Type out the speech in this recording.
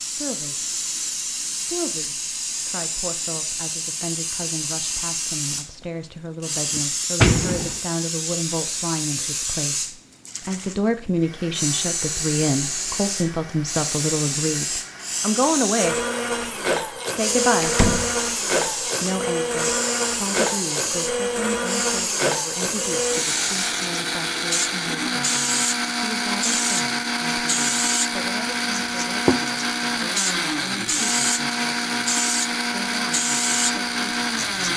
Sylvie, cried poor Philip as his offended cousin rushed past him and upstairs to her little bedroom, where we heard the sound of a wooden bolt flying into its place. As the door of communication shut the three in, Colson felt himself a little aggrieved. I'm going away. Say goodbye. No answer. All the ears, both Colson and Colson, were introduced to the chief manufacturers and wholesalers. He was rather sad and happy, but whatever comes for right now,